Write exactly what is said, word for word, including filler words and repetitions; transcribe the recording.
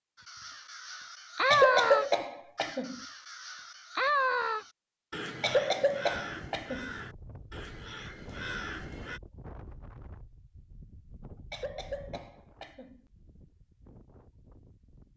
(no speech)